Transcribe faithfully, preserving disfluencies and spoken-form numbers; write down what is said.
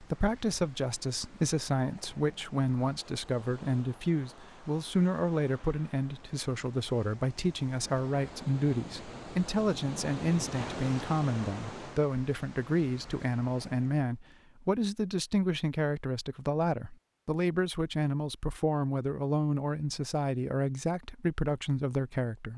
The practice of justice is a science which, when once discovered and diffused, will sooner or later put an end to social disorder by teaching us our rights and duties. Intelligence and instinct being common then, though in different degrees, to animals and man, what is the distinguishing characteristic of the latter? The labors which animals perform, whether alone or in society, are exact reproductions of their character.